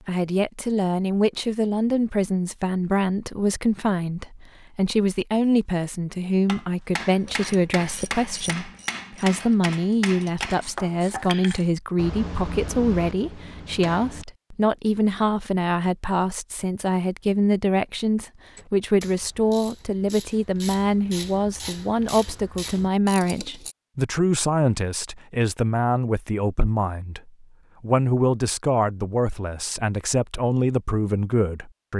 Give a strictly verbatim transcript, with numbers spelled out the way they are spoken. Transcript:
I had yet to learn in which of the London prisons Van Brandt was confined, and she was the only person to whom I could venture to address the question. "Has the money you left upstairs gone into his greedy pockets already?" she asked. Not even half an hour had passed since I had given the directions which would restore to liberty the man who was the one obstacle to my marriage. The true scientist is the man with the open mind, one who will discard the worthless and accept only the proven good.